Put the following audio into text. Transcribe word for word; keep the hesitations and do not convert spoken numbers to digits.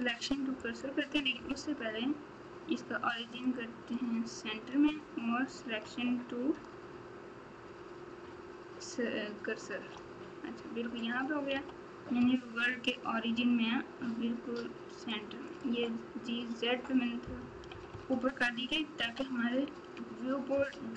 Selection to cursor करते हैं, लेकिन उससे पहले इसका ऑरिजिन करते हैं सेंटर में और सिलेक्शन टू कर्सर। अच्छा बिल्कुल यहाँ पे हो गया, यानी वर्ड के ऑरिजिन में और बिल्कुल सेंटर में। ये जी जेड पे मैंने थोड़ा ऊपर कर दी गई ताकि हमारे व्यू बोर्ड